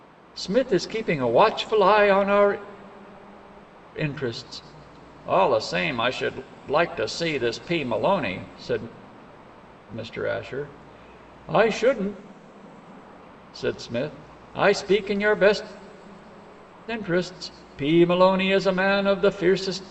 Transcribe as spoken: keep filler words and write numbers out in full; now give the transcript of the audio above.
Smith is keeping a watchful eye on our interests." "All the same, I should like to see this P. Maloney," said Mister Asher. "I shouldn't," said Smith. "I speak in your best interests. P. Maloney is a man of the fiercest